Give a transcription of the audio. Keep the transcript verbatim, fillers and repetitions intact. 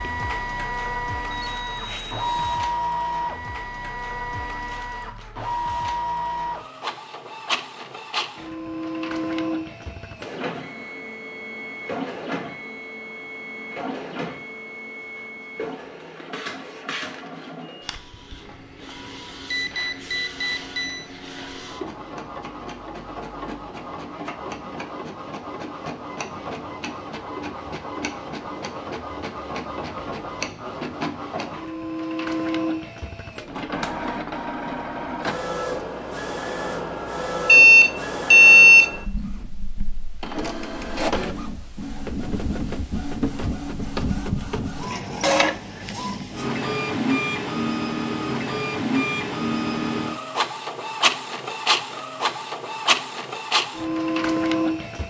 (no speech)